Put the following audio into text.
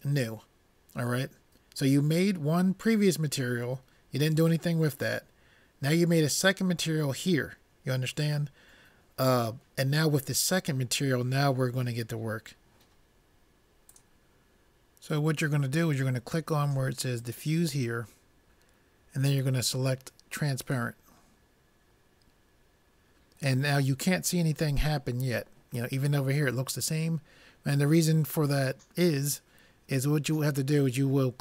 new. All right. So you made one previous material. You didn't do anything with that. Now you made a second material here. You understand? And now with the second material, now we're going to get to work. So what you're going to do is you're going to click on where it says diffuse here, and then you're going to select transparent. And now you can't see anything happen yet. You know, even over here, it looks the same. And the reason for that is what you have to do is you will